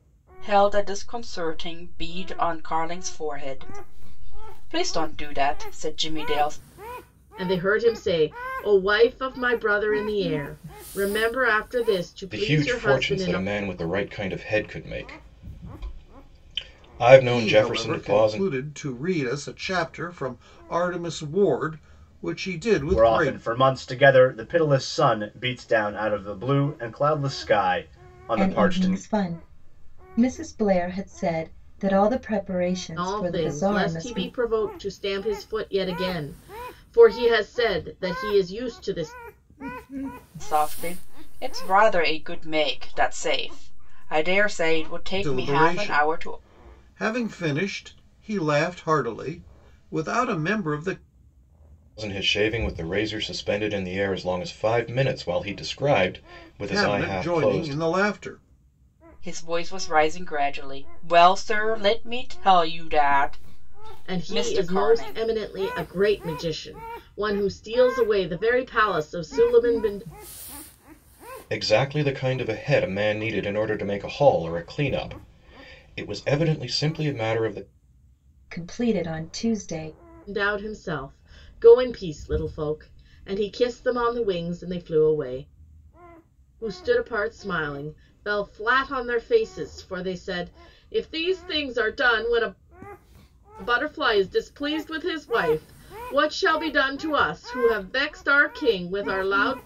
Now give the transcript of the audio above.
held a disconcerting bead on Carling's forehead. "Please don't do that," said Jimmie Dale. And they heard him say, "O wife of my brother in the air, remember after this to please your husband." The huge fortunes that a man with the right kind of head could make. I've known Jefferson to pause and concluded to read us a chapter from Artemus Ward, which he did with great... often for months together, the pitiless sun beats down out of the blue and cloudless sky on the parched and fun. Mrs. Blair had said that all the preparations for the bazaar must he be provoked to stamp his foot yet again, for he has said that he is used to this. Softly, "It's rather a good make, that's safe. I dare say it would take me half an hour to..." Having finished, he laughed heartily, without a member of the... Wasn't his shaving with the razor suspended in the air as long as 5 minutes while he described, with his eye half closed, in the laughter. His voice was rising gradually. "Well, sir, let me tell you that." And he is most eminently a great magician, one who steals away the very palace of Suleiman bin... Exactly the kind of a head a man needed in order to make a haul or a clean-up. It was evidently simply a matter of the... Completed on Tuesday. Endowed himself. "Go in peace, little folk." And he kissed them on the wings, and they flew away. Who stood apart smiling, fell flat on their faces, for they said, "If these things are done when a butterfly is displeased with his wife, what shall be done to us who have vexed our king with our loud..."